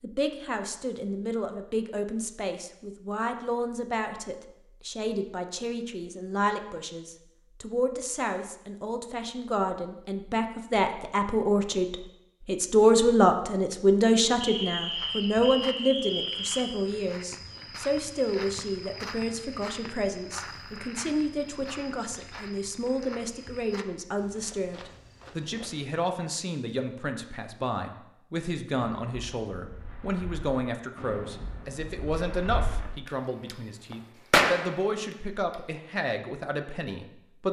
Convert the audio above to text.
The big house stood in the middle of a big open space with wide lawns about it, shaded by cherry trees and lilac bushes. Toward the south, an old-fashioned garden, and back of that the apple orchard. Its doors were locked and its windows shuttered now, for no one had lived in it for several years. So still was she that the birds forgot her presence and continued their twittering gossip and their small domestic arrangements undisturbed. The gypsy had often seen the young prince pass by, with his gun on his shoulder, when he was going after crows. As if it wasn't enough, he grumbled between his teeth, that the boy should pick up a hag without a penny.